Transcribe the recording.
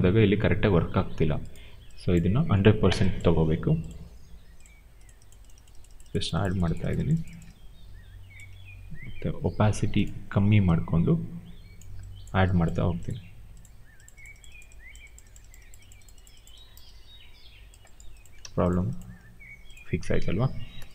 ಆದಾಗ ಇಲ್ಲಿ ಕರೆಕ್ಟಾಗಿ ವರ್ಕ್ ಆಗ್ತಿಲ್ಲ. ಸೊ ಇದನ್ನು 100% ತೊಗೋಬೇಕು. ಜಸ್ಟ್ ಆ್ಯಡ್ ಮಾಡ್ತಾಯಿದ್ದೀನಿ. ಮತ್ತು ಒಪಾಸಿಟಿ ಕಮ್ಮಿ ಮಾಡಿಕೊಂಡು ಆ್ಯಡ್ ಮಾಡ್ತಾ ಹೋಗ್ತೀನಿ. ಪ್ರಾಬ್ಲಮ್ ಫಿಕ್ಸ್ ಆಯ್ತಲ್ವಾ?